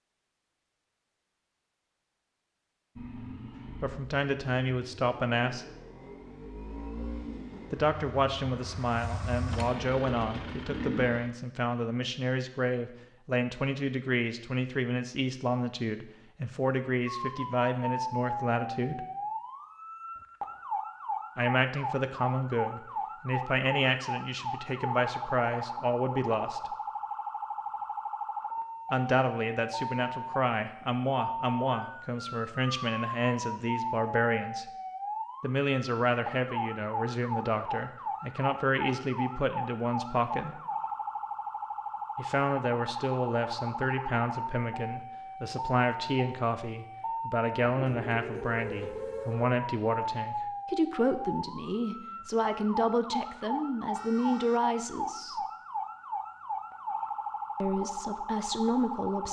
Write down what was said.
But from time to time he would stop and ask. The doctor watched him with a smile, and while Joe went on, he took the bearings and found that the missionary's grave lay in 22 degrees 23 minutes east longitude and 4 degrees 55 minutes north latitude. I am acting for the common good, and if by any accident you should be taken by surprise, all would be lost. Undoubtedly, that supernatural cry, "À moi," comes from a Frenchman in the hands of these barbarians. The millions are rather heavy, you know, resumed the doctor, and cannot very easily be put into one's pocket. He found that there were still left some 30 pounds of pemmican, a supply of tea and coffee, about 1.5 gallons of brandy, and 1 empty water tank. Could you quote them to me, so I can double-check them as the need arises? There is astronomical